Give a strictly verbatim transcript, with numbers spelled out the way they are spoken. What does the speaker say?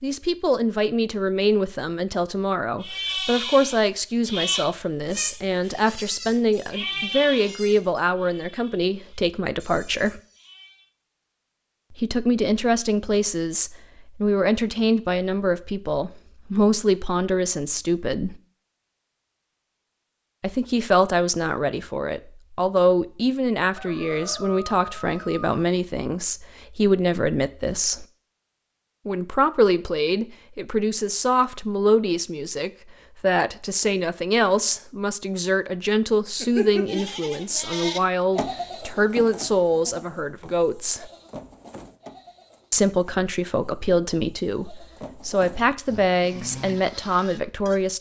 These people invite me to remain with them until tomorrow, but of course I excuse myself from this, and after spending a very agreeable hour in their company, take my departure. He took me to interesting places, and we were entertained by a number of people, mostly ponderous and stupid. I think he felt I was not ready for it, although even in after years, when we talked frankly about many things, he would never admit this. When properly played, it produces soft, melodious music that, to say nothing else, must exert a gentle, soothing influence on the wild, turbulent souls of a herd of goats. Simple country folk appealed to me too, so I packed the bags and met Tom at Victoria's